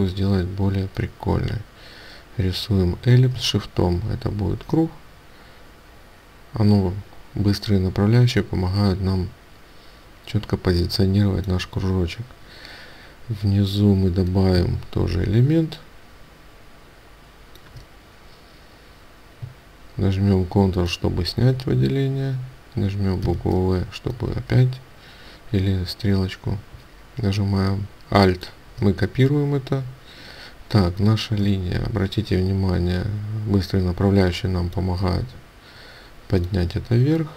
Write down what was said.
сделать более прикольной. Рисуем эллипс шифтом, это будет круг. Оно, быстрые направляющие, помогают нам четко позиционировать наш кружочек. Внизу мы добавим тоже элемент. Нажмем Ctrl, чтобы снять выделение. Нажмем букву V, чтобы опять, или стрелочку. Нажимаем Alt. Мы копируем это. Так, наша линия. Обратите внимание, быстрые направляющие нам помогают поднять это вверх.